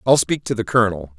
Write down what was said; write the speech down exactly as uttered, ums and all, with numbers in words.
I'll speak to the colonel.